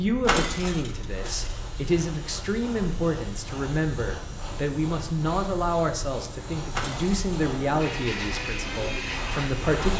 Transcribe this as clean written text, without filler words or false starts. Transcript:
view of attaining to this, it is of extreme importance to remember that we must not allow ourselves to think of deducing the reality of this principle from the particular